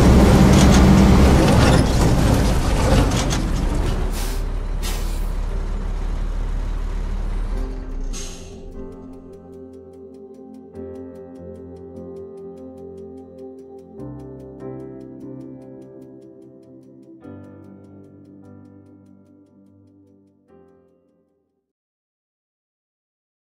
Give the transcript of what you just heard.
(no speech)